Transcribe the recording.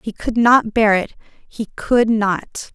He could not bear it. He could not.